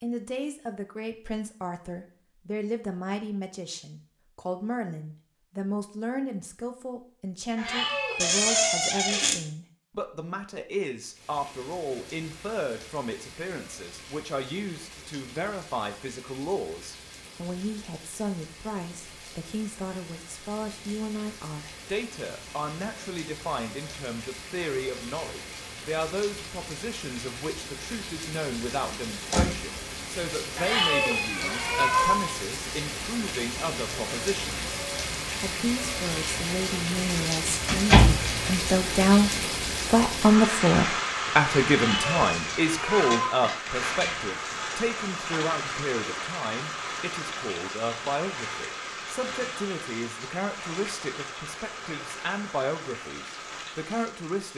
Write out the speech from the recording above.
In the days of the great Prince Arthur, there lived a mighty magician called Merlin, the most learned and skillful enchanter the world has ever seen. But the matter is, after all, inferred from its appearances, which are used to verify physical laws. And when he had sung with praise, the king's daughter was as far as you and I are. Data are naturally defined in terms of theory of knowledge. They are those propositions of which the truth is known without demonstration, so that they may be used as premises in proving other propositions. At these words, the lady meaningless fainted and fell down flat on the floor. At a given time is called a perspective. Taken throughout a period of time, it is called a biography. Subjectivity is the characteristic of perspectives and biographies. The characteristic